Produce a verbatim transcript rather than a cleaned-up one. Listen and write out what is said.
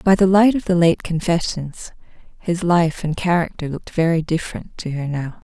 By the light of the late confessions, his life and character looked very different to her now.